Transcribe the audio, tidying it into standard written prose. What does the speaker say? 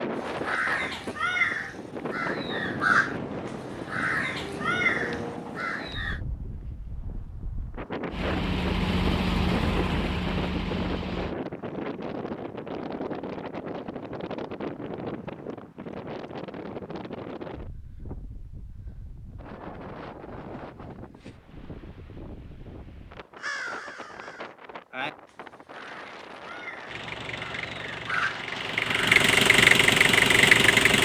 (no speech)